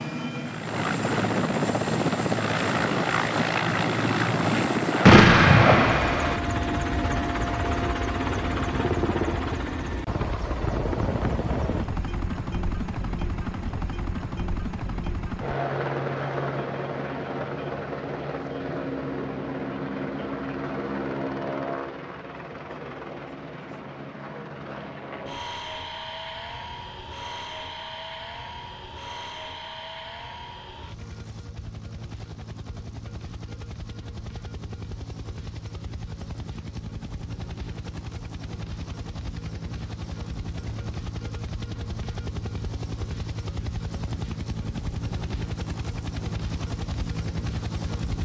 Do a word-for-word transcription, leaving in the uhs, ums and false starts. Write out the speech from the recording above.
(no speech)